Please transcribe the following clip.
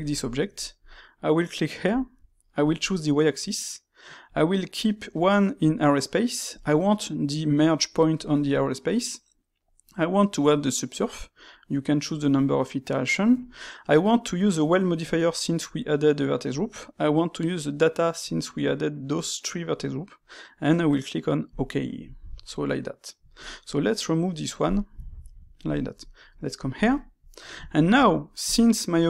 this object. I will click here. I will choose the y-axis. I will keep one in array space. I want the merge point on the array space. I want to add the subsurf. You can choose the number of iterations. I want to use a well modifier since we added the vertex group. I want to use the data since we added those 3 vertex groups. And I will click on OK. So like that. So let's remove this one like that. Let's come here. And now, since my